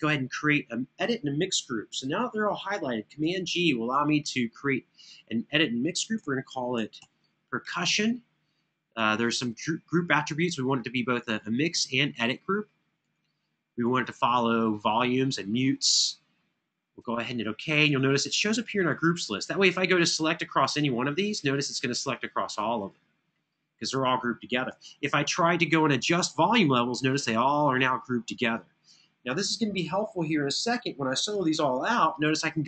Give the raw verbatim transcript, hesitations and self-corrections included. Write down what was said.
go ahead and create an edit and a mix group. So now that they're all highlighted, Command G will allow me to create an edit and mix group. We're going to call it percussion. Uh, there's some group attributes. We want it to be both a, a mix and edit group. We want it to follow volumes and mutes. We'll go ahead and hit OK, and you'll notice it shows up here in our groups list. That way, if I go to select across any one of these, notice it's going to select across all of them because they're all grouped together. If I try to go and adjust volume levels, notice they all are now grouped together. Now, this is going to be helpful here in a second. When I solo these all out, notice I can